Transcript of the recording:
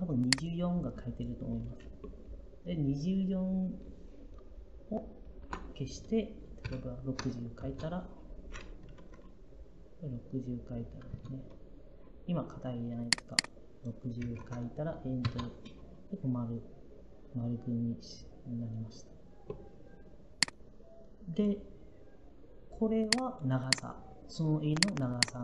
多分24が書いてると思います。で、24を消して、例えば60書いたら、60書いたらですね、今硬いじゃないですか。60書いたら、エントで丸組になりました。で、これは長さ、その絵の長さ